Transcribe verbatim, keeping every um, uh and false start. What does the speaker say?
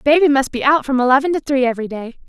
Baby must be out from eleven to three every day.